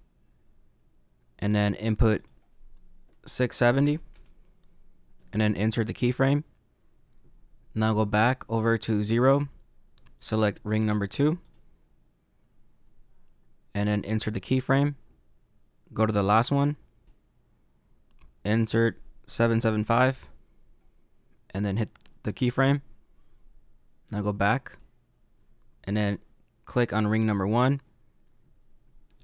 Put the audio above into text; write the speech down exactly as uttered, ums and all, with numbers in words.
and then input six seventy, and then insert the keyframe. Now go back over to zero, select ring number two, and then insert the keyframe. Go to the last one, insert seven seven five, and then hit the keyframe. Now go back, and then click on ring number one,